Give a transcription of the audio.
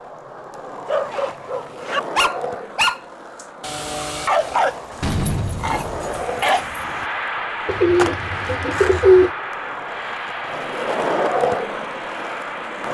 (no speech)